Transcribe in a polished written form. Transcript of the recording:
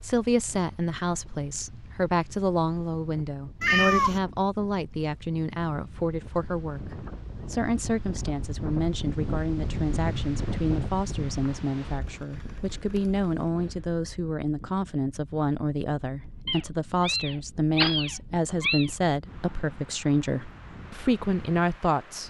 Sylvia sat in the house place, her back to the long, low window, in order to have all the light the afternoon hour afforded for her work. Certain circumstances were mentioned regarding the transactions between the Fosters and this manufacturer, which could be known only to those who were in the confidence of one or the other, and to the Fosters the man was, as has been said, a perfect stranger. Frequent in our thoughts,